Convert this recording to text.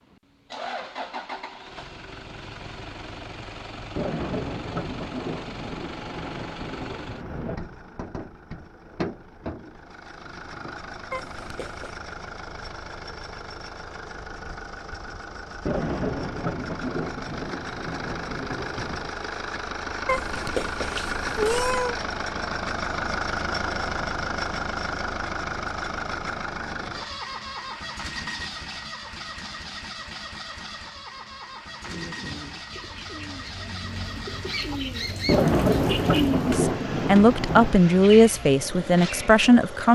And looked up in Julia's face with an expression of